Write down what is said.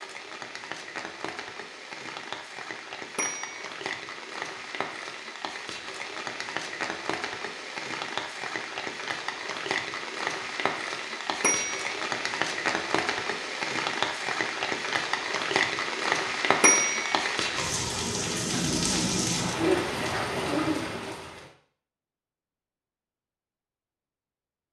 (no speech)